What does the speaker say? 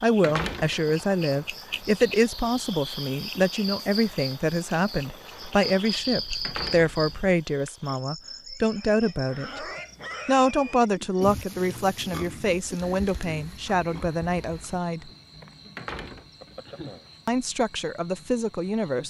I will, as sure as I live, if it is possible for me, let you know everything that has happened, by every ship. Therefore pray, dearest Mawa, don't doubt about it. No, don't bother to look at the reflection of your face in the window pane, shadowed by the night outside. The structure of the physical universe